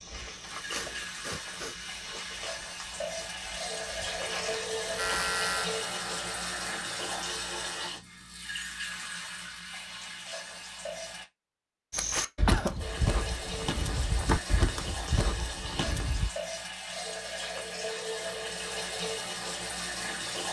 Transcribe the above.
(no speech)